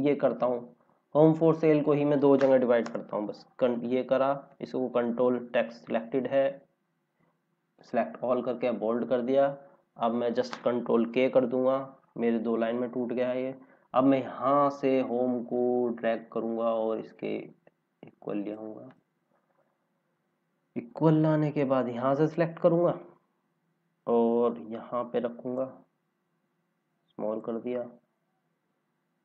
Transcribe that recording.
ये करता हूँ, होम फॉर सेल को ही मैं 2 जगह डिवाइड करता हूँ बस। ये करा, इसको कंट्रोल टेक्स्ट सिलेक्टेड है, सिलेक्ट ऑल करके बोल्ड कर दिया। अब मैं जस्ट कंट्रोल के कर दूंगा, मेरे 2 लाइन में टूट गया ये। अब मैं यहाँ से होम को ड्रैग करूंगा और इसके इक्वल ले आऊंगा। इक्वल लाने के बाद यहाँ से सिलेक्ट करूंगा और यहाँ पे रखूंगा, स्मॉल कर दिया।